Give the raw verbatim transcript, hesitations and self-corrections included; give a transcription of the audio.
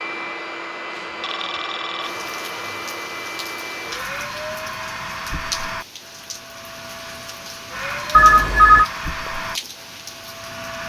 (no speech)